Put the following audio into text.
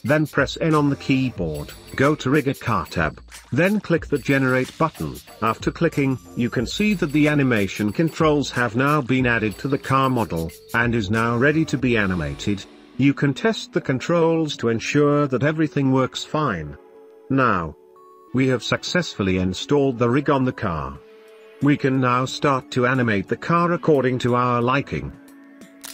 then press N on the keyboard. Go to Rigger Car tab, then click the Generate button. After clicking, you can see that the animation controls have now been added to the car model, and is now ready to be animated. You can test the controls to ensure that everything works fine. Now, we have successfully installed the rig on the car. We can now start to animate the car according to our liking.